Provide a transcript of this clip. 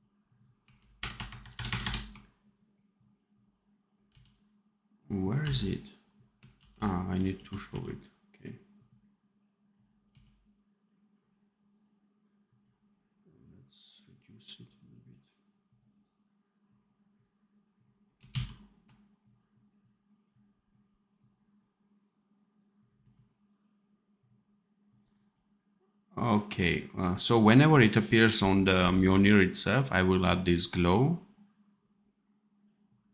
Where is it? Ah, I need to show it. Okay. Let's reduce it a little bit. Okay, so whenever it appears on the Mjolnir itself, I will add this glow.